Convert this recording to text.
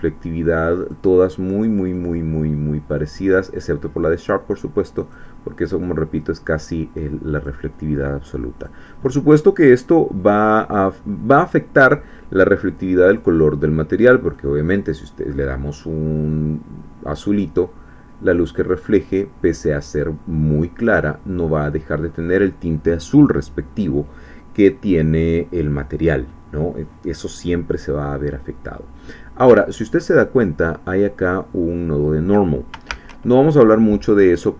colectividad, todas muy parecidas, excepto por la de Sharp, por supuesto, porque eso, como repito, es casi la reflectividad absoluta. Por supuesto que esto va a afectar la reflectividad del color del material, porque obviamente si ustedes le damos un azulito, la luz que refleje, pese a ser muy clara, no va a dejar de tener el tinte azul respectivo que tiene el material, ¿no? Eso siempre se va a ver afectado. Ahora, si usted se da cuenta, hay acá un nodo de normal. No vamos a hablar mucho de eso